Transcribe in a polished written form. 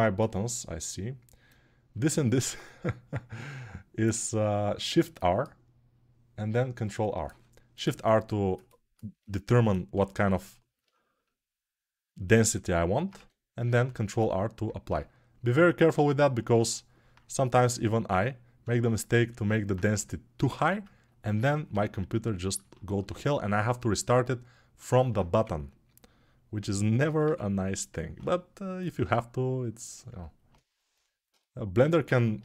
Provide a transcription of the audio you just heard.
buttons, I see. This and this is Shift R and then Control R. Shift R to determine what kind of density I want, and then Control R to apply. Be very careful with that, because sometimes even I make the mistake to make the density too high, and then my computer just go to hell and I have to restart it from the button, which is never a nice thing. But if you have to, it's, you know, Blender can